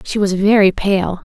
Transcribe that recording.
She was very pale.